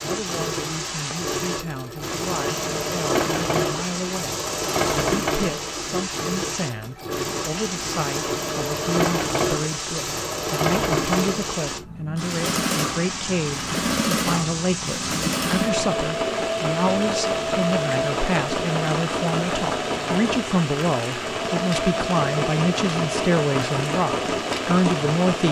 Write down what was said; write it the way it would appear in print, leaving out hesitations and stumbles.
Otherwise, it leads from Newtown to Drive to the farm a mile away. A deep pit sunk in the sand over the site of a human buried brook. At night, we come to the cliff, and under it, in a great cave, we find a lakelet. After supper, the hours till midnight are passed in rather formal talk. To reach it from below, it must be climbed by niches and stairways in the rock. Turned to the northeast,